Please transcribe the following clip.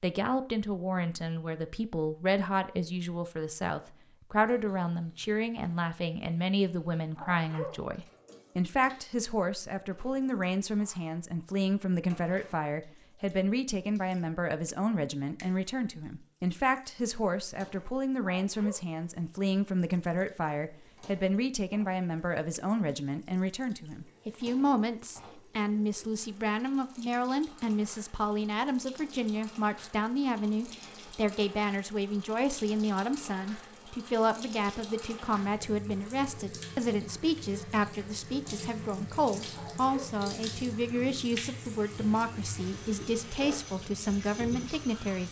They galloped into Warrenton, where the people, red hot as usual for the South, crowded around them, cheering and laughing, and many of the women crying with joy. In fact, his horse, after pulling the reins from his hands and fleeing from the Confederate fire, had been retaken by a member of his own regiment and returned to him. A few moments, and Miss Lucy Branham of Maryland and Mrs. Pauline Adams of Virginia marched down the avenue, their gay banners waving joyously in the autumn sun, to fill up the gap of the two comrades who had been arrested. President's speeches, after the speeches have grown cold. Also, a too vigorous use of the word democracy is distasteful to some government dignitaries.